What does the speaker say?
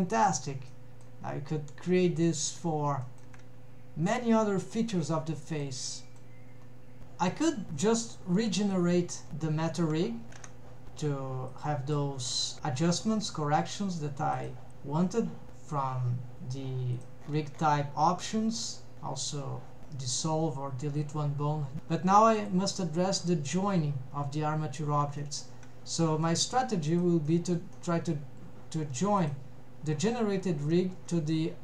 Fantastic. Now you could create this for many other features of the face. I could just regenerate the meta rig to have those adjustments, corrections that I wanted from the rig type options, also dissolve or delete one bone. But now I must address the joining of the armature objects. So my strategy will be to try to join the generated rig to the